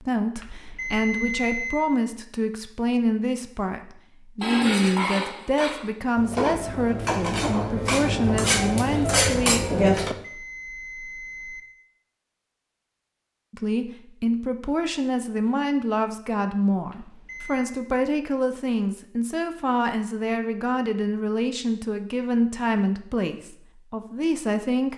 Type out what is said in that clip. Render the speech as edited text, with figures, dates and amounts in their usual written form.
note, and which I promised to explain in this part, meaning that death becomes less hurtful in proportion as the mind loves God more. Reference to particular things, insofar as they are regarded in relation to a given time and place. Of this, I think,